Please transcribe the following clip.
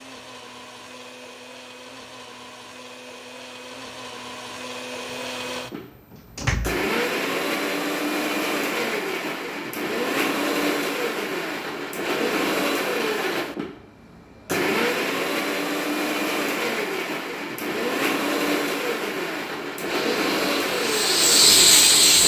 (no speech)